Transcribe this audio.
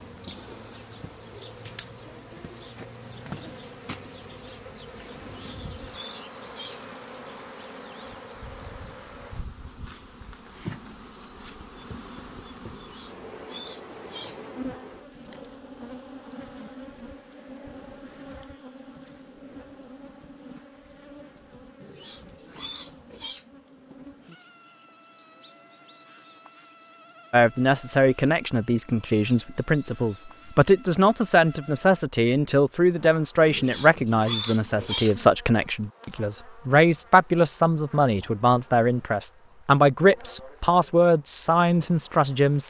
I have the necessary connection of these conclusions with the principles. But it does not assent of necessity until through the demonstration it recognises the necessity of such connection. Raise fabulous sums of money to advance their interest, and by grips, passwords, signs and stratagems